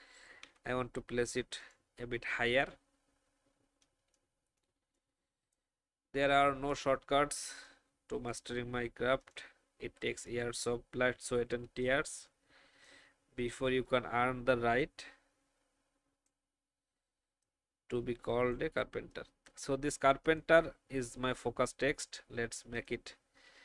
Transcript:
I want to place it a bit higher. There are no shortcuts to mastering my craft. It takes years of blood, sweat and tears before you can earn the right to be called a carpenter. So this carpenter is my focus text. Let's make it